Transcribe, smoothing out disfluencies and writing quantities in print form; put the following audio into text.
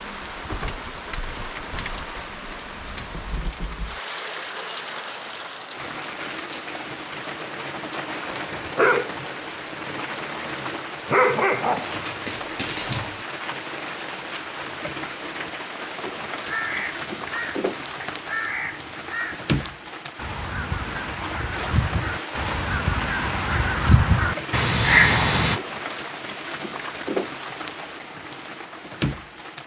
(no speech)